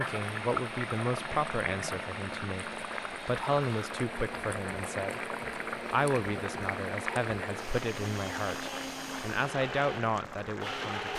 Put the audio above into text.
thinking what would be the most proper answer for him to make, but Helen was too quick for him and said, "I will read this matter as heaven has put it in my heart, and as I doubt not that it will come to